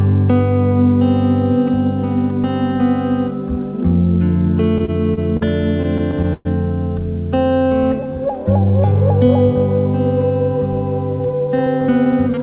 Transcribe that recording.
(no speech)